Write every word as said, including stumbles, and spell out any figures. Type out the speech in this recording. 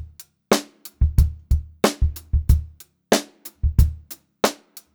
(no speech)